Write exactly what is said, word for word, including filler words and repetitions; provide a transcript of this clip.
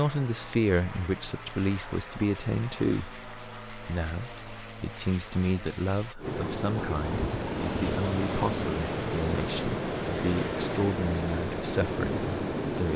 not in the sphere in which such belief was to be attained to. Now, it seems to me that love of some kind is the only possible explanation of the extraordinary amount of suffering there